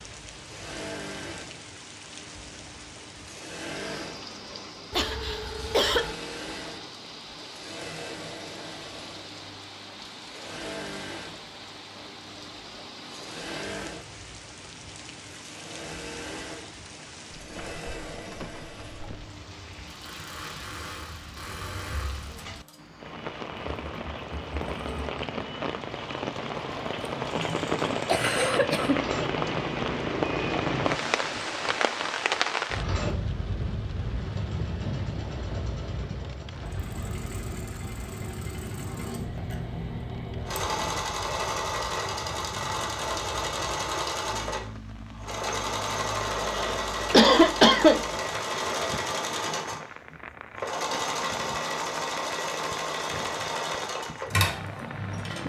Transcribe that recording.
(no speech)